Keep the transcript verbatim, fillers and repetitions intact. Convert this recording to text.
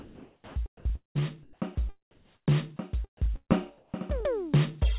(no speech)